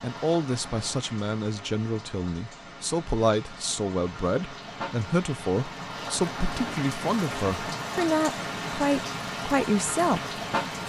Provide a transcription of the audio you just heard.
And all this by such a man as General Tilney, so polite, so well-bred, and heretofore so particularly fond of her. You're not quite yourself.